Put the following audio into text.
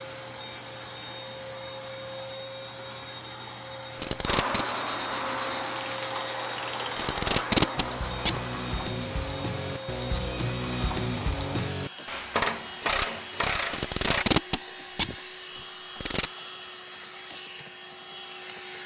(no speech)